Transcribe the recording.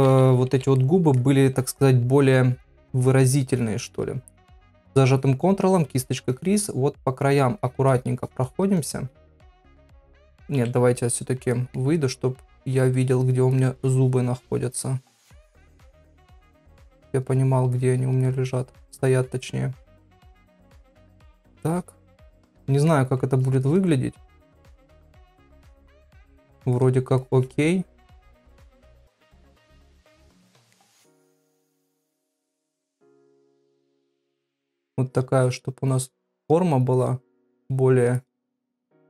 вот эти вот губы были, так сказать, более выразительные, что ли. Зажатым контролом, кисточка Крис, вот по краям аккуратненько проходимся. Нет, давайте я все-таки выйду, чтобы я видел, где у меня зубы находятся. Я понимал, где они у меня лежат, стоят точнее. Так, не знаю, как это будет выглядеть. Вроде как окей. Вот такая, чтобы у нас форма была более